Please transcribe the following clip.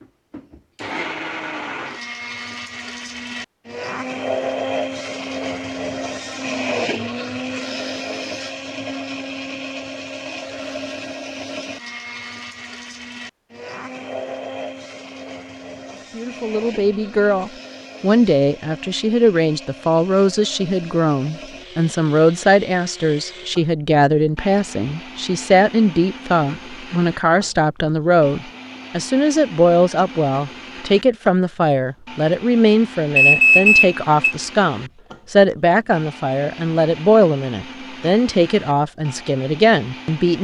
Beautiful little baby girl. One day, after she had arranged the fall roses she had grown and some roadside asters she had gathered in passing, she sat in deep thought when a car stopped on the road. As soon as it boils up well, take it from the fire, let it remain for a minute, then take off the scum. Set it back on the fire and let it boil a minute. Then take it off and skim it again, and beat